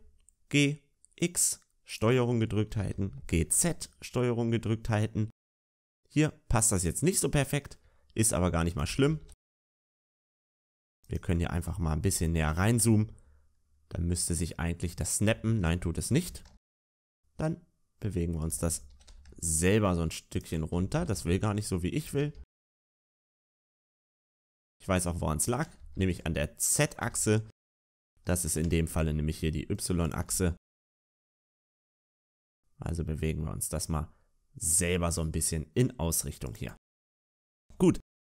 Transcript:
G, X, Steuerung gedrückt halten, GZ, Steuerung gedrückt halten. Hier passt das jetzt nicht so perfekt, ist aber gar nicht mal schlimm. Wir können hier einfach mal ein bisschen näher reinzoomen. Dann müsste sich eigentlich das snappen. Nein, tut es nicht. Dann bewegen wir uns das selber so ein Stückchen runter. Das will gar nicht so, wie ich will. Ich weiß auch, woran es lag. Nämlich an der Z-Achse. Das ist in dem Falle nämlich hier die Y-Achse. Also bewegen wir uns das mal selber so ein bisschen in Ausrichtung hier. Gut,